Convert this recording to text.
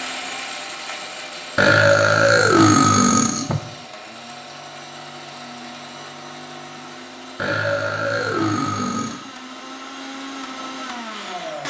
(no speech)